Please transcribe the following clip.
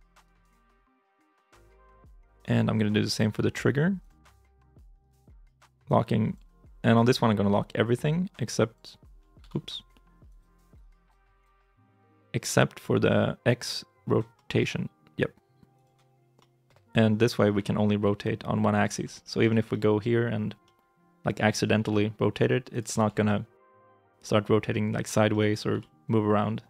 And I'm going to do the same for the trigger. Locking. And on this one, I'm going to lock everything except, oops, except for the X rotation. Yep. And this way we can only rotate on one axis. So even if we go here and like accidentally rotate it, it's not going to start rotating like sideways or move around.